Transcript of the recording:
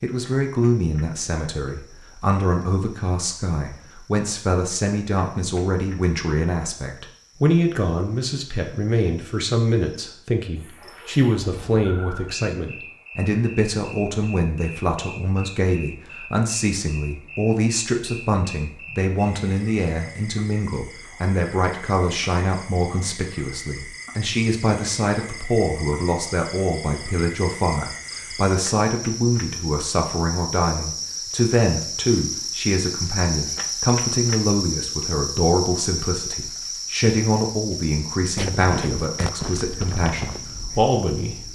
It was very gloomy in that cemetery, under an overcast sky, whence fell a semi-darkness already wintry in aspect. When he had gone, Mrs. Pett remained for some minutes, thinking. She was aflame with excitement. And in the bitter autumn wind they flutter almost gaily, unceasingly, all these strips of bunting, they wanton in the air, intermingle, and their bright colours shine out more conspicuously. And she is by the side of the poor who have lost their all by pillage or fire, by the side of the wounded who are suffering or dying. To them, too, she is a companion, comforting the lowliest with her adorable simplicity, shedding on all the increasing bounty of her exquisite compassion. Albany,